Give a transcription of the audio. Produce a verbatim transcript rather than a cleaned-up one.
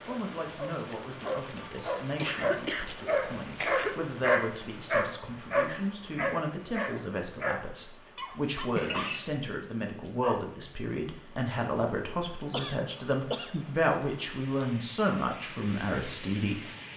One would like to know what was the ultimate destination of these crystal coins, whether they were to be sent as contributions to one of the temples of Esculapius, which were the centre of the medical world at this period, and had elaborate hospitals attached to them, about which we learn so much from Aristides.